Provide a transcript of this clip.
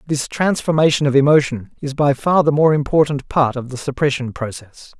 This transformation of emotion is by far the more important part of the suppression process.